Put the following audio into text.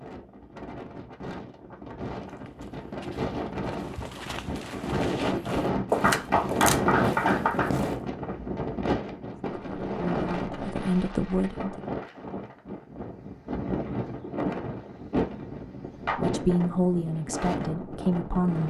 End of the wood, which, being wholly unexpected, came upon them